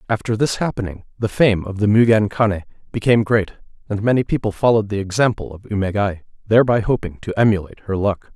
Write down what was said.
After this happening, the fame of the Mugen Kane became great, and many people followed the example of Umegaye, thereby hoping to emulate her luck.